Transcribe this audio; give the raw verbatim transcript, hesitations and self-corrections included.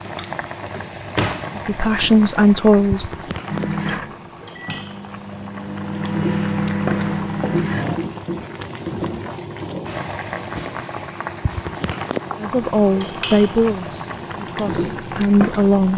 The passions and toils. As of old they bore us across and along.